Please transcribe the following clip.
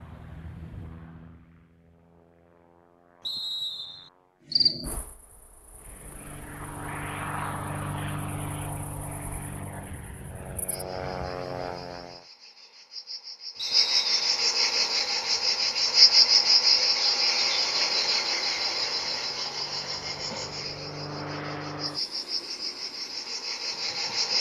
(no speech)